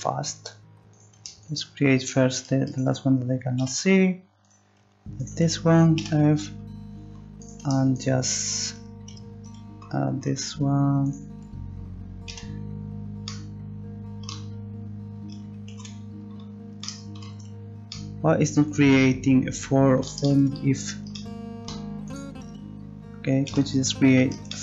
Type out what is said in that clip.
fast. Let's create first the last one that I cannot see. This one F, and just add this one. Why it's not creating 4 of them if okay, could you just create